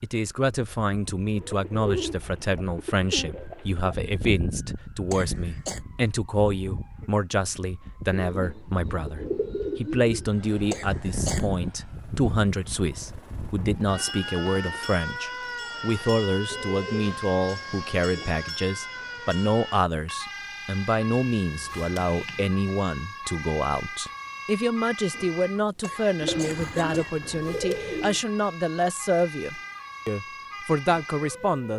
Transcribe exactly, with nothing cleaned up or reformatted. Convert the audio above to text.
It is gratifying to me to acknowledge the fraternal friendship you have evinced towards me, and to call you, more justly than ever, my brother. He placed on duty at this point two hundred Swiss, who did not speak a word of French, with orders to admit all who carried packages, but no others, and by no means to allow anyone to go out. If your Majesty were not to furnish me with that opportunity, I should not the less serve you. For that correspondence,